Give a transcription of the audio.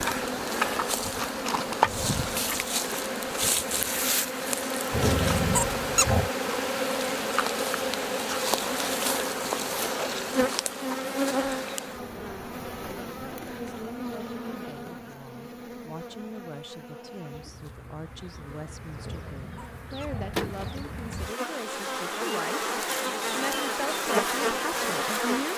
Watching the rush of the Thames through the arches of Westminster Bridge. Declared that he loved and considered her as his future wife, and that he felt deeply passionate and near